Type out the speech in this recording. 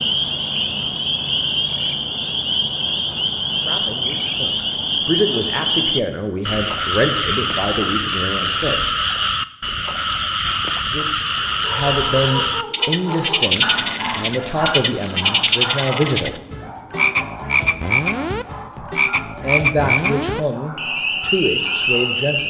Stopping each point. Bridget was at the piano we had rented by the week Marianne stay, which had been indistinct on the top of the eminence was now visible, and that which hung to it swayed gently.